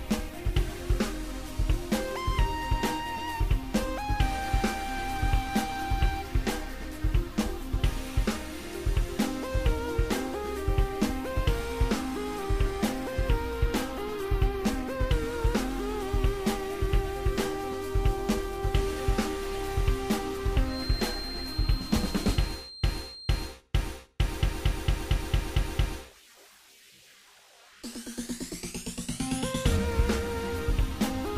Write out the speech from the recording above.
(no speech)